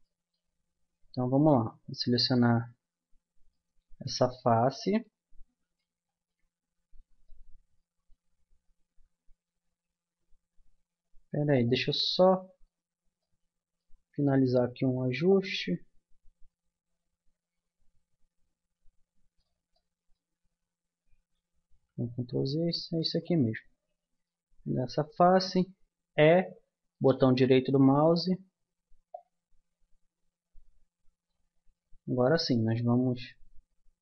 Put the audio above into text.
Então vamos lá, vou selecionar essa face. Espera aí, deixa eu só finalizar aqui um ajuste. Ctrl Z, é isso aqui mesmo. Nessa face, botão direito do mouse. Agora sim, nós vamos